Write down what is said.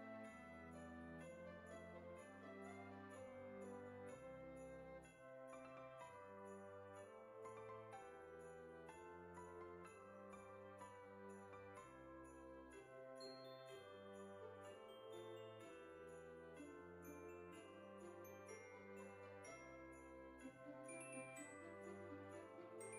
(no speech)